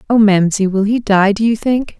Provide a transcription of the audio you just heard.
Oh, Memsy, will he die, do you think?